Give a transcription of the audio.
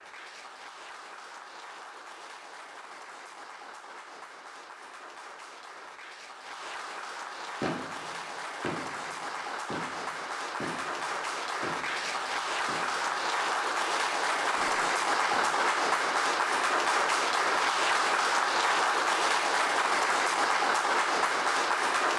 (no speech)